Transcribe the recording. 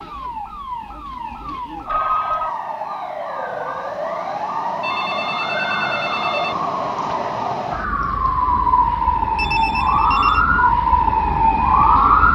(no speech)